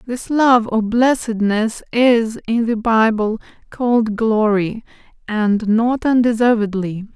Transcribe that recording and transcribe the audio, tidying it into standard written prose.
This love or blessedness is in the Bible called glory, and not undeservedly.